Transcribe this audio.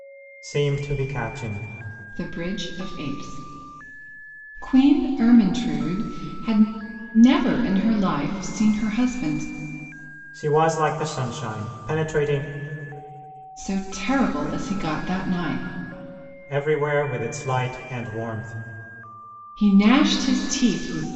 Seem to be catching. The Bridge of Apes. Queen Ermentrude had never in her life seen her husband. She was like the sunshine, penetrating, so terrible as he got that night, everywhere with its light and warmth. He gnashed his teeth with